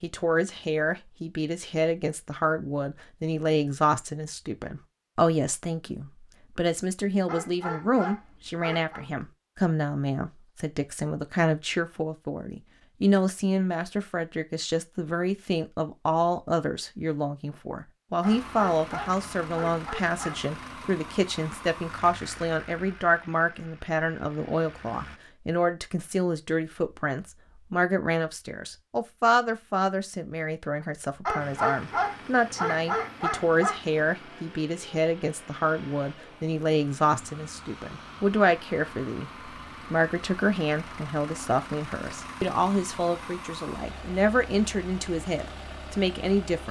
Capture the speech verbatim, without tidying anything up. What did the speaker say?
He tore his hair. He beat his head against the hardwood. Then he lay exhausted and stupid. Oh, yes, thank you. But as Mister Hill was leaving the room, she ran after him. Come now, ma'am, said Dixon with a kind of cheerful authority. You know, seeing Master Frederick is just the very thing of all others you're longing for. While he followed the house servant along the passage and through the kitchen, stepping cautiously on every dark mark in the pattern of the oilcloth, in order to conceal his dirty footprints, Margaret ran upstairs. Oh, father, father, said Mary, throwing herself upon his arm. Not tonight. He tore his hair. He beat his head against the hardwood. Then he lay exhausted and stupid. What do I care for thee? Margaret took her hand and held it softly in hers. To all his fellow creatures alike, it never entered into his head to make any difference